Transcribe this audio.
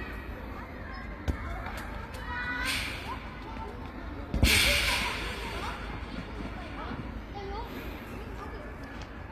(no speech)